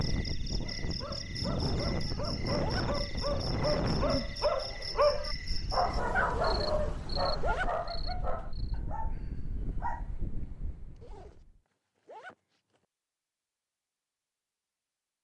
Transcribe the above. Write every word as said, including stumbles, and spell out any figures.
(no speech)